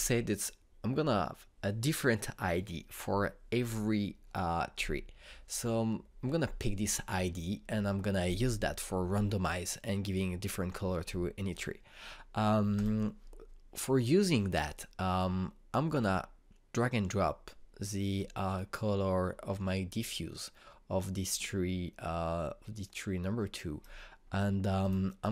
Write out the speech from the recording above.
say that I'm gonna have a different ID for every tree. So I'm gonna pick this ID and I'm gonna use that for randomize and giving a different color to any tree. For using that, I'm gonna drag and drop the color of my diffuse of this tree, number 2, and I'm